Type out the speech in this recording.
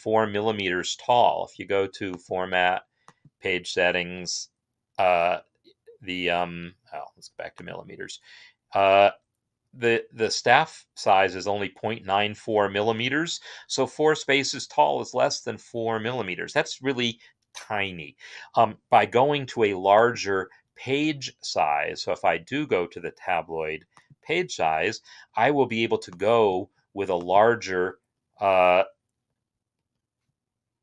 4 millimeters tall. If you go to Format, Page Settings, let's go back to millimeters. The staff size is only 0.94 millimeters, so 4 spaces tall is less than 4 millimeters. That's really tiny. By going to a larger page size, so if I do go to the tabloid page size, I will be able to go with a larger